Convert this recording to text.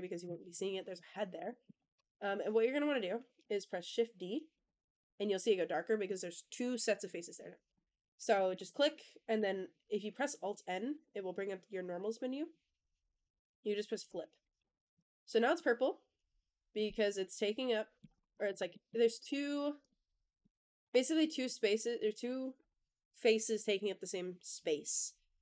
because you won't be seeing it. There's a head there. And what you're going to want to do is press Shift D, and you'll see it go darker because there's 2 sets of faces there. So just click, and then if you press Alt N, it will bring up your normals menu. You just press flip. So now it's purple because it's taking up, or it's like there's 2 spaces, or 2 faces taking up the same space.